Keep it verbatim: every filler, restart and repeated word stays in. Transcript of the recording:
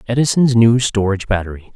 Edison's new storage battery.